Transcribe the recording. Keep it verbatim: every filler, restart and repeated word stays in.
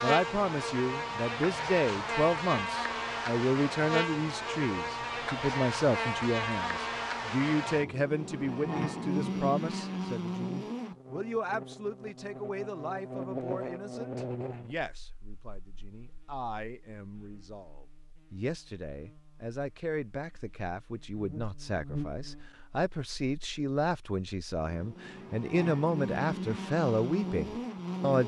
But I promise you that this day, twelve months, I will return under these trees to put myself into your hands. Do you take heaven to be witness to this promise? Said the genie. Will you absolutely take away the life of a poor innocent? Yes, replied the genie. I am resolved. Yesterday, as I carried back the calf which you would not sacrifice, I perceived she laughed when she saw him, and in a moment after fell a-weeping. Ah,